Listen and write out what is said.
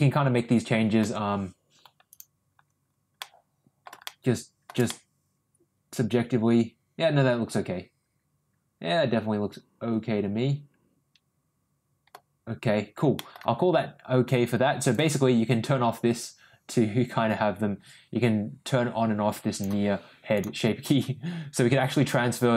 you can kind of make these changes just subjectively. Yeah, no, that looks okay. Yeah, it definitely looks okay to me. Okay, cool. I'll call that okay for that. So basically you can turn off this to kind of have them, you can turn on and off this near head shape key. So we can actually transfer